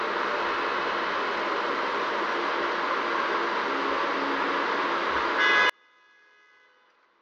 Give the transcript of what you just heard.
(no speech)